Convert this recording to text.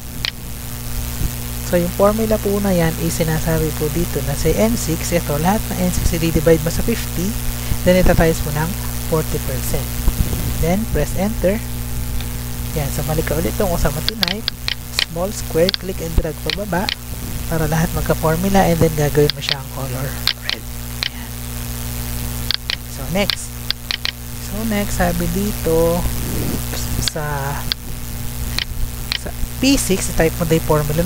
So, yung formula po na yan is sinasabi po dito na si N6, ito, lahat ng N6 i-divide mo sa 50, then itatimes mo ng 40%. Then, press enter. Yan, so mali ka ulit kung sa type, small square, click and drag pababa, para lahat magka-formula, and then gagawin mo siyang color red. Yan. So, next. Sabi dito, sa P6, type mo na yung formula